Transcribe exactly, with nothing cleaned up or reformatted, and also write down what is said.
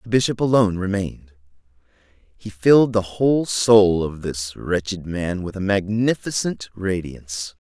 The bishop alone remained. He filled the whole soul of this wretched man with a magnificent radiance.